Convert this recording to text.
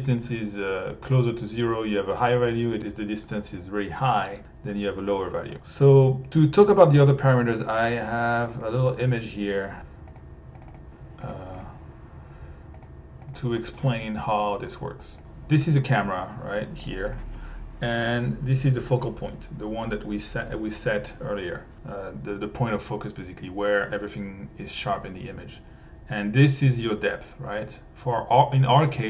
distance is closer to 0, you have a higher value. If the distance is very high, then you have a lower value. So to talk about the other parameters, I have a little image here to explain how this works. This is a camera right here, and this is the focal point, the one that we set earlier, the point of focus, basically where everything is sharp in the image. And this is your depth, right? In our case,